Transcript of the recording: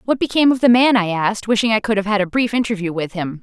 "What became of the man?" I asked, wishing I could have had a brief interview with him.